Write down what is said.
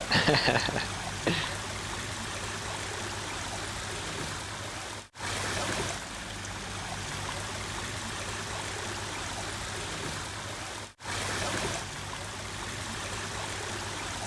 (no speech)